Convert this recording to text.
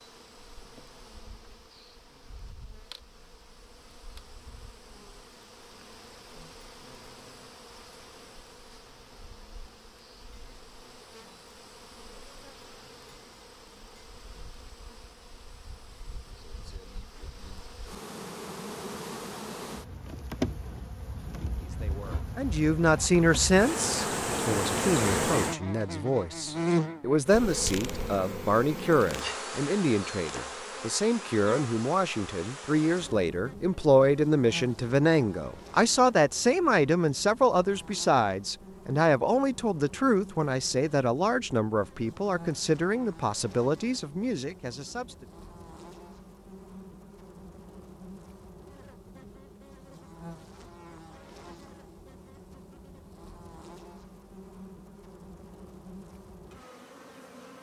And you've not seen her since? There was keen reproach in Ned's voice. It was then the seat of Barney Curran, an Indian trader, the same Curran whom Washington, 3 years later, employed in the mission to Venango. I saw that same item and several others besides, and I have only told the truth when I say that a large number of people are considering the possibilities of music as a substitute.